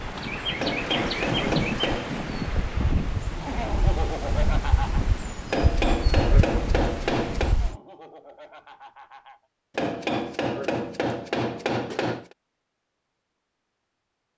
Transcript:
(no speech)